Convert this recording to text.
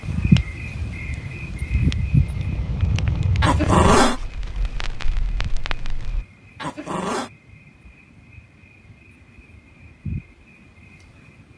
(no speech)